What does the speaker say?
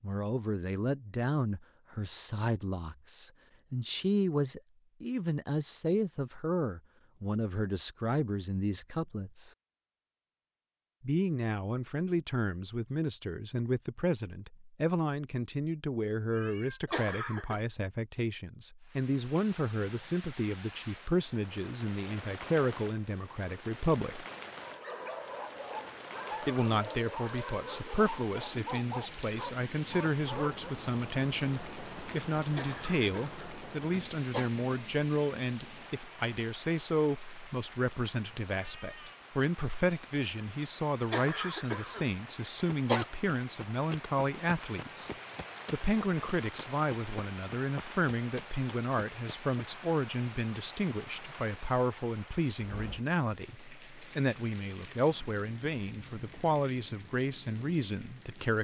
Moreover, they let down her side locks, and she was even as saith of her one of her describers in these couplets. Being now on friendly terms with ministers and with the president, Eveline continued to wear her aristocratic and pious affectations, and these won for her the sympathy of the chief personages in the anti-clerical and democratic republic. It will not therefore be thought superfluous if in this place I consider his works with some attention, if not in detail, at least under their more general and, if I dare say so, most representative aspect. For in prophetic vision he saw the righteous and the saints assuming the appearance of melancholy athletes. The Penguin critics vie with one another in affirming that Penguin art has from its origin been distinguished by a powerful and pleasing originality, and that we may look elsewhere in vain for the qualities of grace and reason that characterize